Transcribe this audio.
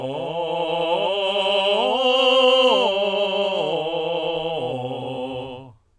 (no speech)